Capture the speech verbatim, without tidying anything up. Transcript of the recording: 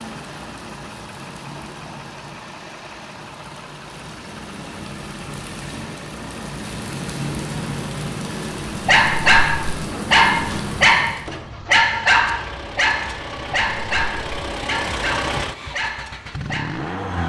(no speech)